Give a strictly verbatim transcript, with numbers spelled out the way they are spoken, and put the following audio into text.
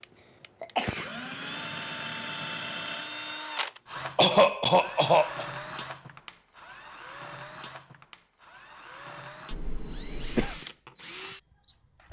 (no speech)